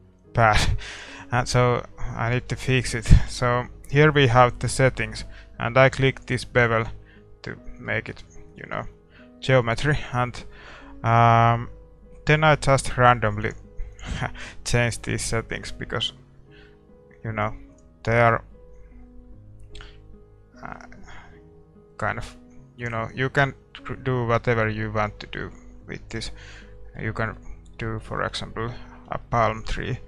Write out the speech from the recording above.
bad, and so I need to fix it. So here we have the settings, and I click this bevel to make it, you know, geometry, and then I just randomly change these settings because, you know, they are kind of, you know, you can do whatever you want to do with this. You can do, for example, a palm tree